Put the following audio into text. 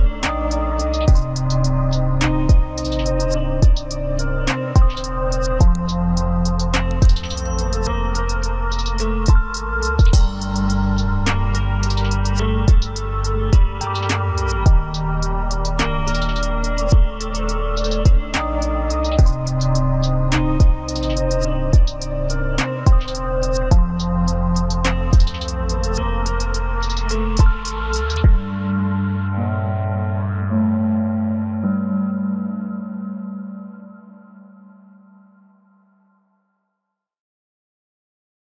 (no speech)